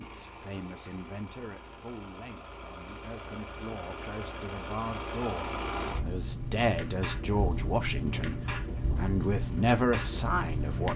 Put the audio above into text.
its famous inventor at full length on the oaken floor close to the barred door, as dead as George Washington, and with never a sign of what